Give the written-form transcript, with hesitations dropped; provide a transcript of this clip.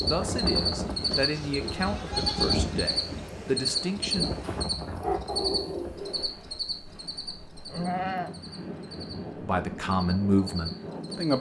Thus it is that in the account of the first day, the distinction by the common movement